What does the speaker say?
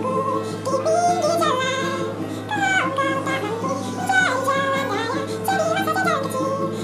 (no speech)